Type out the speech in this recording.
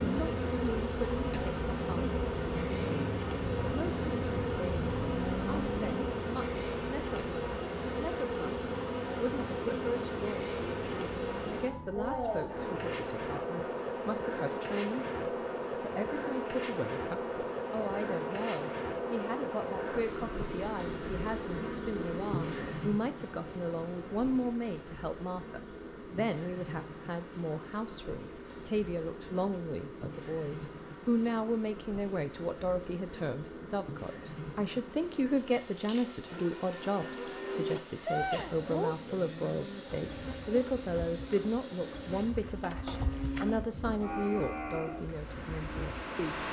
The last folks who put this apartment must have had a Chinese book, but everything is put away comfortably. Oh, I don't know. He hadn't got that queer cock of the eye that he has when he's spinning around. We might have gotten along with one more maid to help Martha. Then we would have had more house room. Tavia looked longingly at the boys, who now were making their way to what Dorothy had termed the Dovecote. I should think you could get the janitor to do odd jobs, suggested Tavia over a mouthful of broiled steak. The little fellows did not look one bit abashed. Another sign of New York, Dorothy noted mentally.